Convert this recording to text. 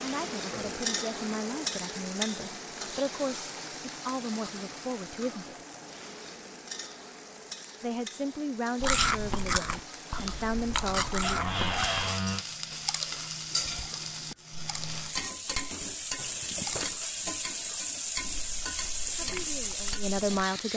And I've never had a pretty dress in my life that I can remember. But of course, it's all the more to look forward to, isn't it? They had simply rounded a curve in the road and found themselves in the entrance. Have we really only another mile to go?